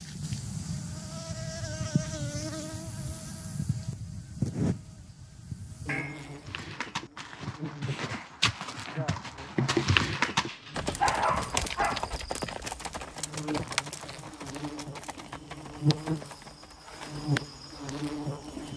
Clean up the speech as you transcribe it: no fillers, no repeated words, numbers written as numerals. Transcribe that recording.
(no speech)